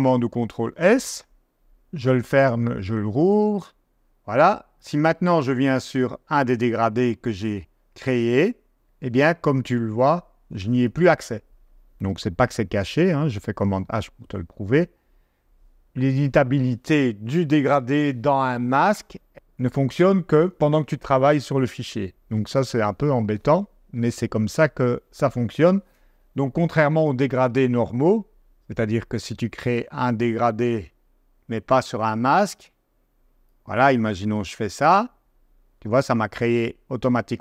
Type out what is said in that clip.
commande ou CTRL S, je le ferme, je le rouvre. Voilà. Si maintenant je viens sur un des dégradés que j'ai créé, eh bien, comme tu le vois, je n'y ai plus accès. Donc, ce n'est pas que c'est caché, hein, je fais commande H pour te le prouver. L'éditabilité du dégradé dans un masque ne fonctionne que pendant que tu travailles sur le fichier. Donc ça, c'est un peu embêtant, mais c'est comme ça que ça fonctionne. Donc, contrairement aux dégradés normaux, c'est-à-dire que si tu crées un dégradé, mais pas sur un masque, voilà, imaginons je fais ça, tu vois, ça m'a créé automatiquement